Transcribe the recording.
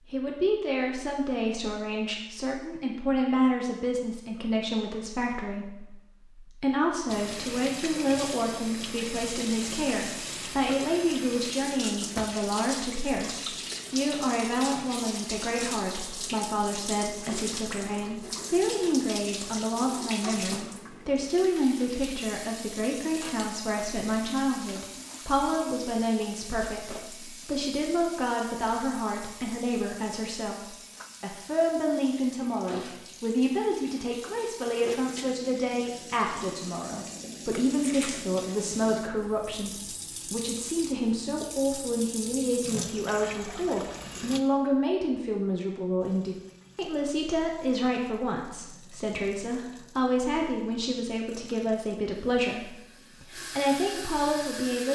He would be there some days to arrange certain important matters of business in connection with his factory, and also to wait for the little orphan to be placed in his care by a lady who was journeying from Villars to Paris. "You are a valiant woman with a great heart," my father said as he took her hand. Clearly engraved on the walls of my memory, there still remains a picture of the great house where I spent my childhood. Paula was by no means perfect, but she did love God with all her heart and her neighbor as herself. A firm belief in tomorrow, with the ability to take gracefully a transfer to the day after tomorrow. But even this thought of the smell of corruption, which had seemed to him so awful and humiliating a few hours before, no longer made him feel miserable or indifferent. "Aunt Lisita is right for once," said Teresa, always happy when she was able to give us a bit of pleasure. "And I think Paula will be a